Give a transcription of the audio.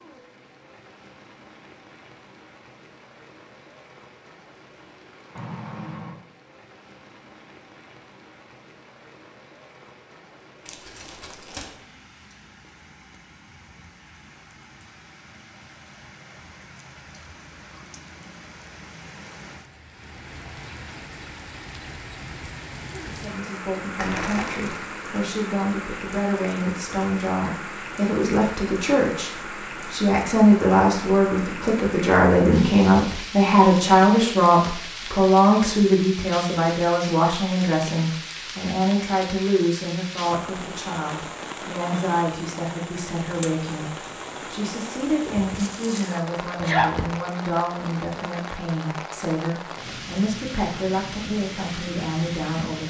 Mrs. Bolton from the country, where she had gone to put the bread away in its stone jar, if it was left to the church. She accented the last word with the click of the jar lid and came out. They had a childish romp, prolonged through the details of Ida's washing and dressing, and Annie tried to lose, in her frolic with the child, the anxieties that had beset her waking. She succeeded in confusing them with one another in one dull, indefinite pain saver, and Mr. Peck reluctantly accompanied Annie down over